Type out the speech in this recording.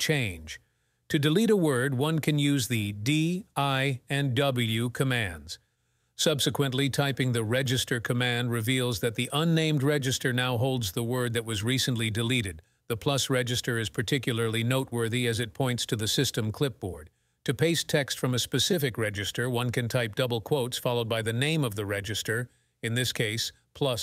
change. To delete a word, one can use the D, I, and W commands. Subsequently, typing the register command reveals that the unnamed register now holds the word that was recently deleted. The plus register is particularly noteworthy as it points to the system clipboard. To paste text from a specific register, one can type double quotes followed by the name of the register, in this case,